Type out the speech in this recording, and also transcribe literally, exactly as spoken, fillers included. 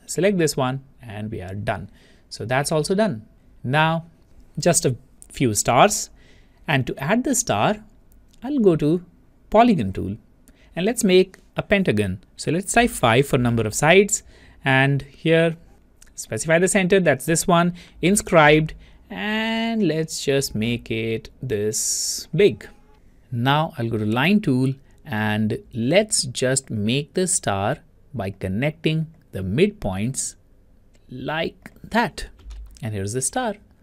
select this one, and we are done. So that's also done. Now just a few stars, and to add the star, I'll go to polygon tool and let's make a pentagon. So let's type five for number of sides, and here specify the center, that's this one, inscribed, and let's just make it this big. Now I'll go to line tool and let's just make the star by connecting the midpoints like that. And here's the star.